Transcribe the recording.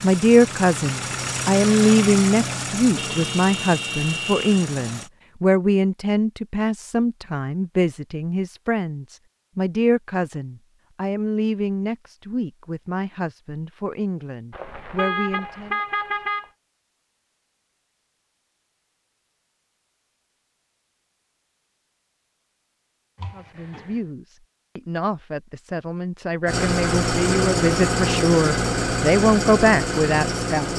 My dear cousin, I am leaving next week with my husband for England, where we intend to pass some time visiting his friends. My dear cousin, I am leaving next week with my husband for England, where we intend... husband's views. Eaten off at the settlements, I reckon they will pay you a visit for sure. They won't go back without scalps.